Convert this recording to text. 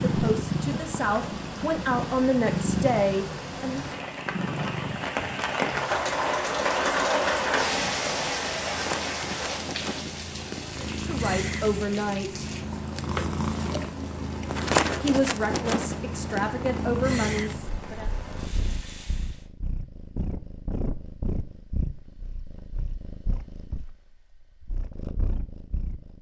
The post to the south went out on the next day, and to write overnight. He was reckless, extravagant over money,